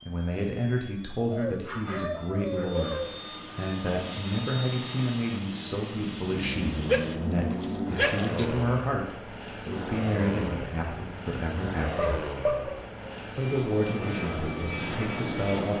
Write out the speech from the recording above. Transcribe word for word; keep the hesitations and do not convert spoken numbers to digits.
And when they had entered he told her that he was a great lord, and that never had he seen a maiden so beautiful as she, and that if she would give him her heart they would be married and live happily for ever after. The reward he would give her was to take the spell off